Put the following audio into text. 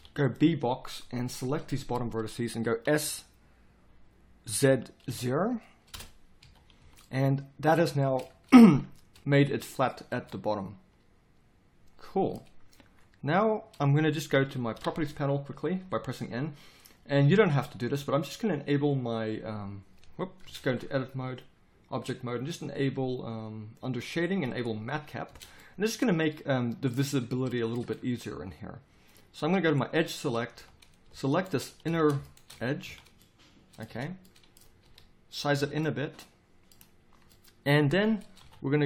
go B box and select these bottom vertices and go SZ0. And that has now made it flat at the bottom. Cool. Now I'm going to just go to my properties panel quickly by pressing N. And you don't have to do this, but I'm just going to enable my, just go into edit mode, object mode, and just enable, under shading, enable matte cap. And this is going to make the visibility a little bit easier in here. So I'm going to go to my edge select this inner edge, okay, size it in a bit, and then we're going to